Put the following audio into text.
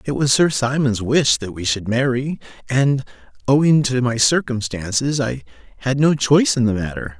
It was Sir Simon's wish that we should marry, and, owing to my circumstances, I had no choice in the matter.